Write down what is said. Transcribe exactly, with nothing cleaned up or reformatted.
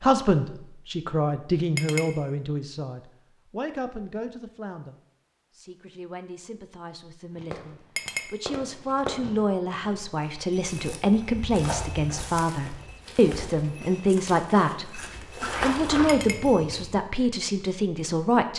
"Husband," she cried, digging her elbow into his side, "wake up and go to the Flounder." Secretly, Wendy sympathised with them a little, but she was far too loyal a housewife to listen to any complaints against father. Food them and things like that. And what annoyed the boys was that Peter seemed to think this all right.